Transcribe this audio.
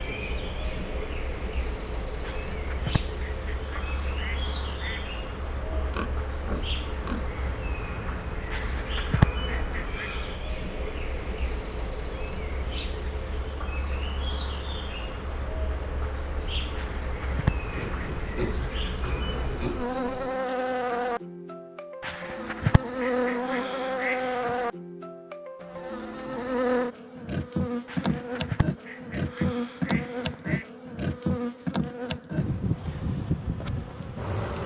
(no speech)